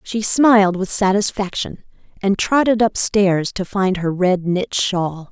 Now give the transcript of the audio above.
She smiled with satisfaction and trotted upstairs to find her red knit shawl.